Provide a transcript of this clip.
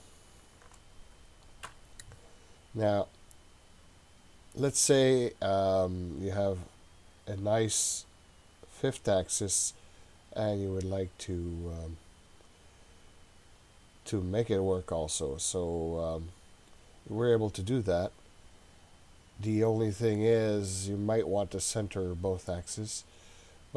Now, let's say you have a nice fifth axis and you would like to make it work also. So we're able to do that. The only thing is you might want to center both axes.